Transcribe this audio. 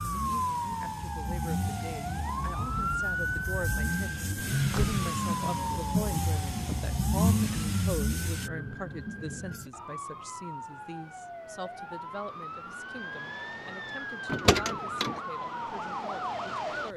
evening, after the labor of the day, I often sat at the door of my tent, giving myself up to the full enjoyment of that calm and repose which are imparted to the senses by such scenes as these. Himself to the development of his kingdom, and attempted to revive his state on the Persian Gulf, which